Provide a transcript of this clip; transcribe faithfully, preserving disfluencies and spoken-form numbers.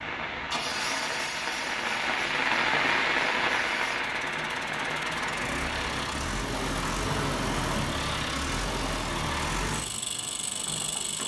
(no speech)